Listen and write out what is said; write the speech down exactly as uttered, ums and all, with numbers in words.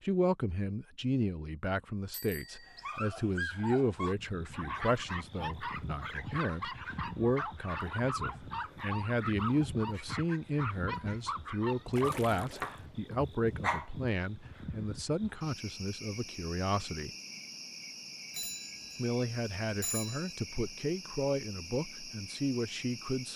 She welcomed him genially back from the States, as to his view of which her few questions, though not coherent, were comprehensive, and he had the amusement of seeing in her, as through a clear glass, the outbreak of a plan and the sudden consciousness of a curiosity. Milly had had it from her to put Kate Croy in a book and see what she could